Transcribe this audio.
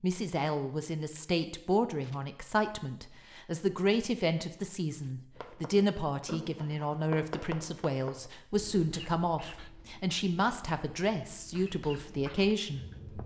Mrs. L was in a state bordering on excitement as the great event of the season, the dinner party given in honour of the Prince of Wales, was soon to come off, and she must have a dress suitable for the occasion.